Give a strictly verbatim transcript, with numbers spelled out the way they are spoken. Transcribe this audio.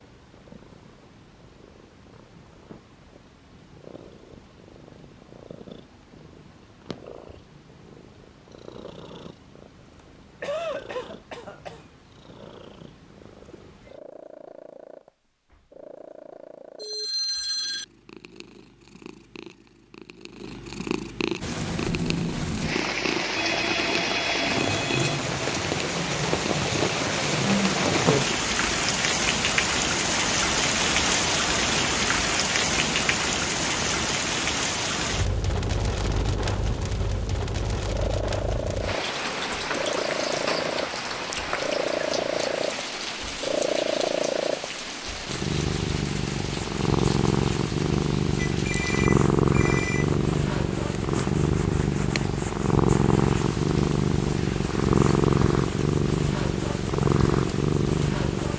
(no speech)